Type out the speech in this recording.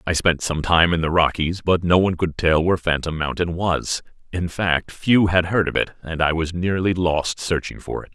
I spent some time in the Rockies, but no one could tell where Phantom Mountain was. In fact, few had heard of it, and I was nearly lost searching for it.